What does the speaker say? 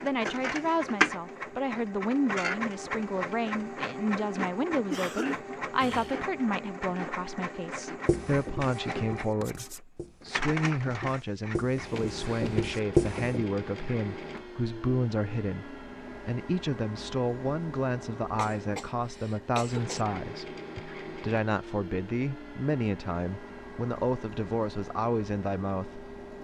Then I tried to rouse myself, but I heard the wind blowing and a sprinkle of rain, and as my window was open, I thought the curtain might have blown across my face. Thereupon she came forward, swinging her haunches and gracefully swaying a shape, the handiwork of him whose boons are hidden, and each of them stole one glance of the eyes that cost them 1,000 sighs. Did I not forbid thee, many a time, when the oath of divorce was always in thy mouth,